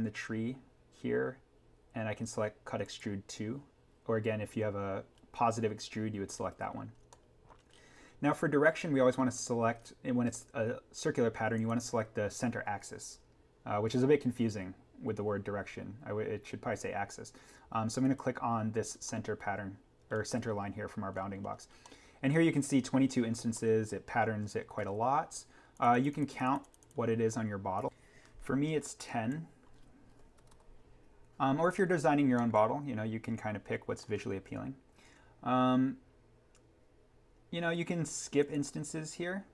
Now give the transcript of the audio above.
the tree here, and I can select cut extrude 2. Or again, if you have a positive extrude, you would select that one. Now for direction, we always want to select, and when it's a circular pattern, you want to select the center axis, which is a bit confusing with the word direction. It should probably say axis. So I'm going to click on this center pattern, or center line here from our bounding box. And here you can see 22 instances. It patterns it quite a lot. You can count what it is on your bottle. For me, it's 10. Or if you're designing your own bottle, you can kind of pick what's visually appealing. You can skip instances here.